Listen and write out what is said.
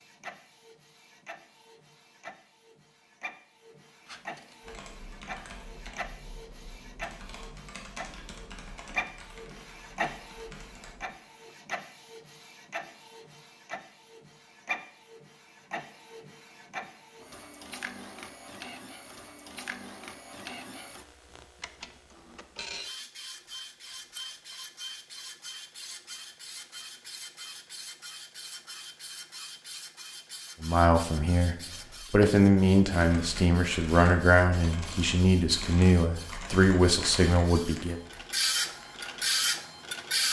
A mile from here. What if in the meantime the steamer should run aground and he should need his canoe? A 3-whistle signal would be given.